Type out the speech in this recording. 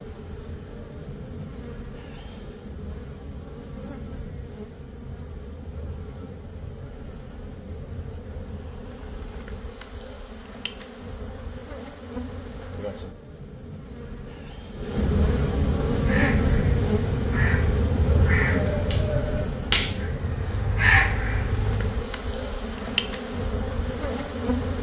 Grazie.